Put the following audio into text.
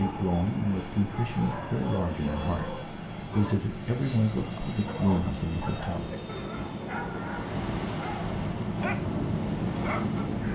grown and with contrition very large in her heart, visited every one of the public rooms in the hotel.